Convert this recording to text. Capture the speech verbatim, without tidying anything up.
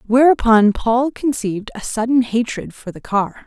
whereupon Paul conceived a sudden hatred for the car.